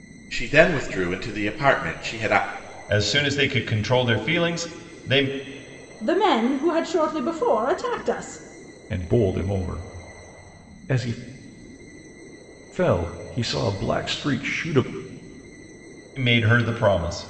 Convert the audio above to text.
She then withdrew into the apartment she had. As soon as they could control their feelings, the men who had shortly before attacked us, and bowled him over. As he fell, he saw a black streak shoot up. He made her the promise.